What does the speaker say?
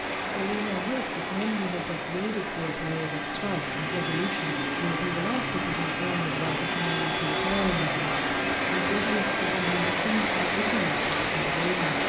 Paulina hoped that Wendy had just waited for it to start and resolution, and he would also be informed about the time to return and resolutions to the things that ignorance and the waiting.